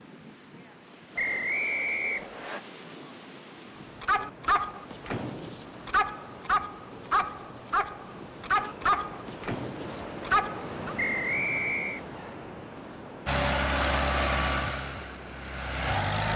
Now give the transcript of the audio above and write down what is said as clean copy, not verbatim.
(no speech)